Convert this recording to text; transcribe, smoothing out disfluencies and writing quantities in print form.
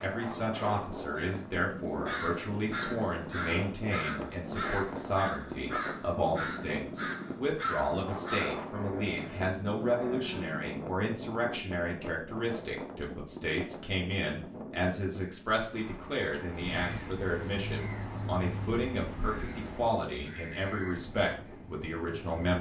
Every such officer is, therefore, virtually sworn to maintain and support the sovereignty of all the states. Withdrawal of a state from a league has no revolutionary or insurrectionary characteristic. The group of states came in, as is expressly declared in the acts for their admission, on a footing of perfect equality in every respect with the original members.